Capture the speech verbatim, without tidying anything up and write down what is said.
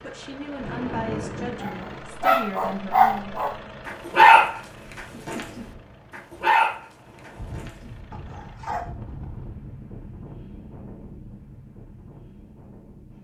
but she knew an unbiased judgment, steadier than her own.